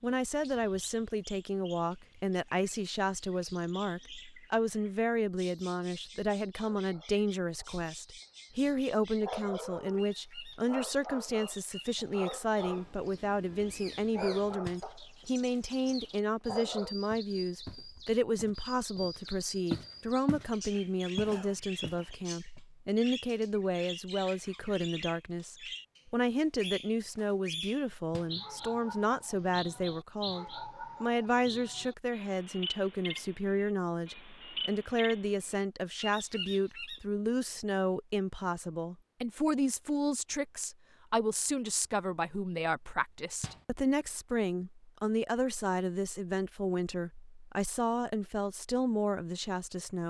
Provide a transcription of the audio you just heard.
When I said that I was simply taking a walk and that icy Shasta was my mark, I was invariably admonished that I had come on a dangerous quest. Here he opened a council in which, under circumstances sufficiently exciting but without evincing any bewilderment, he maintained, in opposition to my views, that it was impossible to proceed. Jerome accompanied me a little distance above camp and indicated the way as well as he could in the darkness. When I hinted that new snow was beautiful and storms not so bad as they were called, my advisors shook their heads in token of superior knowledge and declared the ascent of Shasta Butte through loose snow impossible. And for these fools' tricks, I will soon discover by whom they are practiced. But the next spring, on the other side of this eventful winter, I saw and felt still more of the Shasta snow.